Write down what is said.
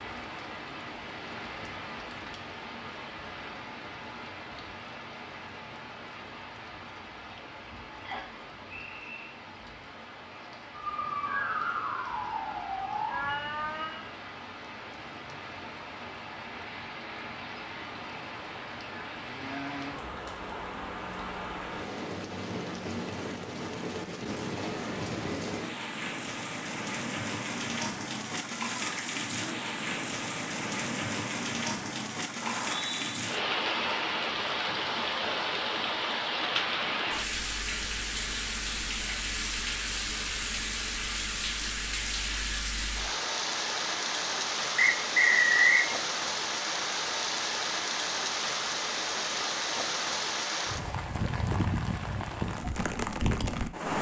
(no speech)